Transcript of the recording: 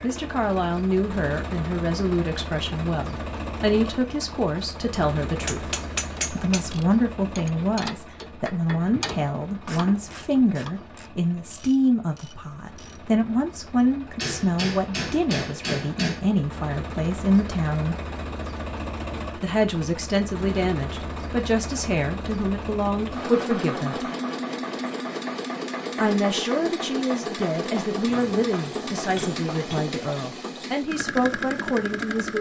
Mr. Carlyle knew her and her resolute expression well, and he took his course to tell her the truth. But the most wonderful thing was that when one held one's finger in the steam of the pot, then at once one could smell what dinner was ready in any fireplace in the town. The hedge was extensively damaged, but Justice Hare, to whom it belonged, would forgive them. "I'm as sure that she is dead as that we are living," decisively replied the Earl, and he spoke but according to his